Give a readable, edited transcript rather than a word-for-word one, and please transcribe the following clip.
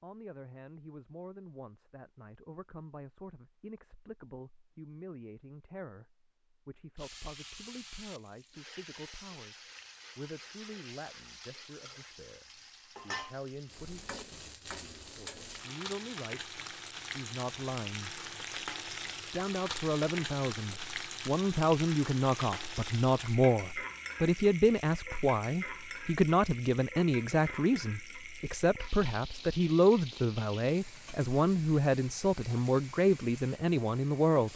On the other hand, he was more than once that night overcome by a sort of inexplicable, humiliating terror, which he felt positively paralyzed his physical powers. With a truly Latin gesture of despair, the Italian put his head to his forehead. You need only write, "He's not lying." Stand out for 11,000. 1,000 you can knock off, but not more. But if he had been asked why, he could not have given any exact reason, except perhaps that he loathed the valet as one who had insulted him more gravely than anyone in the world.